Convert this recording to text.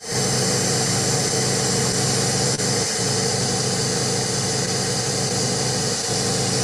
(no speech)